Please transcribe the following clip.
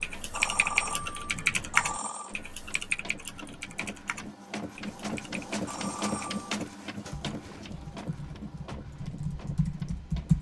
(no speech)